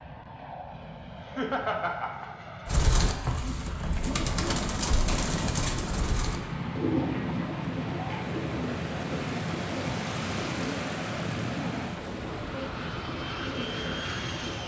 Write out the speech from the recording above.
(no speech)